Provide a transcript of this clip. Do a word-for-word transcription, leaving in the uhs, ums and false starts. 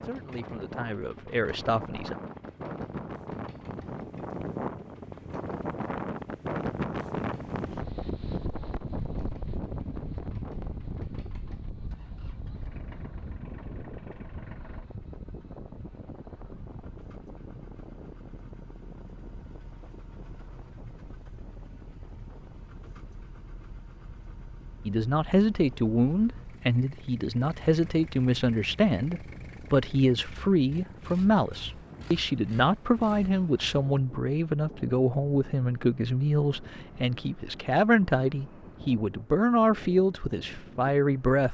Certainly from the time of Aristophanes. He does not hesitate to wound, and he does not hesitate to misunderstand, but he is free from malice. She did not provide him with someone brave enough to go home with him and cook his meals and keep his cavern tidy. He would burn our fields with his fiery breath.